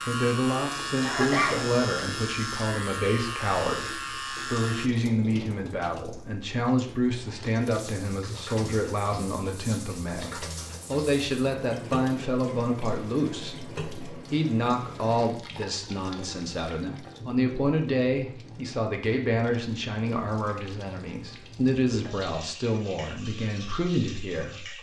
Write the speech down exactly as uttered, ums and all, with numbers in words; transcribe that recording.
Goldilocks sent Bruce a letter in which he called him a base coward for refusing to meet him in battle, and challenged Bruce to stand up to him as a soldier at Loudon on the tenth of May. Oh, they should let that fine fellow Bonaparte loose. He'd knock all this nonsense out of them. On the appointed day, he saw the gay banners and shining armor of his enemies, knitted his brow still more, and began improving it here.